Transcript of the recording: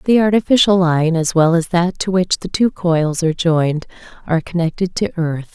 The artificial line, as well as that to which the two coils are joined, are connected to Earth.